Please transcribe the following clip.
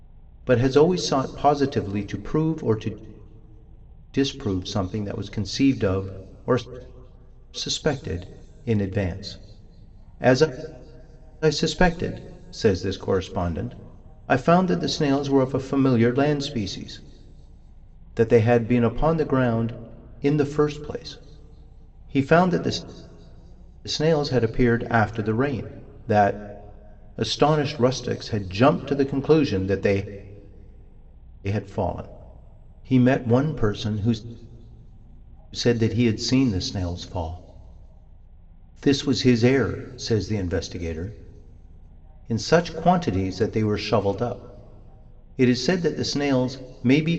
but has always sought positively to prove or to disprove something that was conceived of, or suspected, in advance. As I suspected, says this correspondent, I found that the snails were of a familiar land species, that they had been upon the ground in the first place. He found that the snails had appeared after the rain, that astonished rustics had jumped to the conclusion that they had fallen. He met one person who said that he had seen the snails fall. This was his error, says the investigator, in such quantities that they were shoveled up. It is said that the snails may be